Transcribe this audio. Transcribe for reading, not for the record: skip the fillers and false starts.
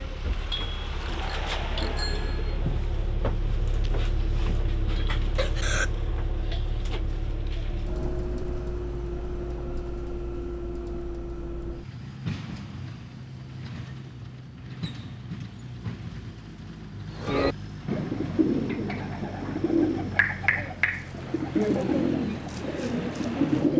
(no speech)